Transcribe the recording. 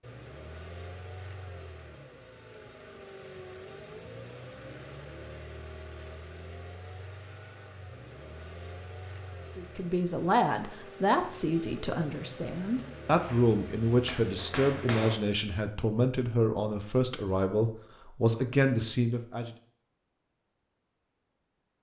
Can be the lad. That's easy to understand. That room in which her disturbed imagination had tormented her on her first arrival was again the scene of agitation.